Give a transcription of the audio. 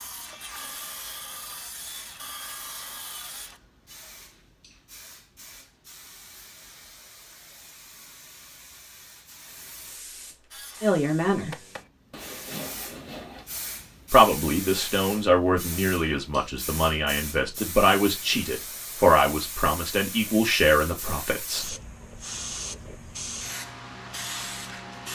Failure Manor. Probably the stones are worth nearly as much as the money I invested, but I was cheated, for I was promised an equal share in the profits.